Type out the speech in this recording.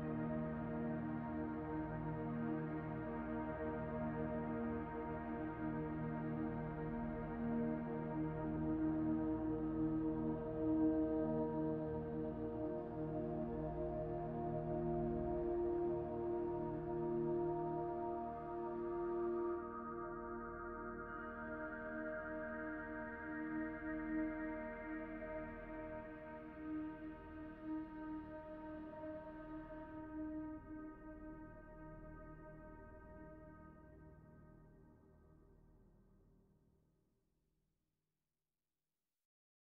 (no speech)